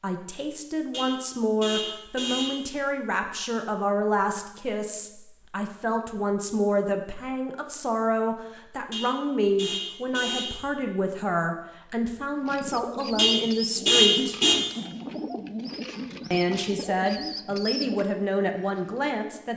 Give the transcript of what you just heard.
I tasted once more the momentary rapture of our last kiss. I felt once more the pang of sorrow that wrung me when I had parted with her and found myself alone in the street. And she said, a lady would have known at one glance that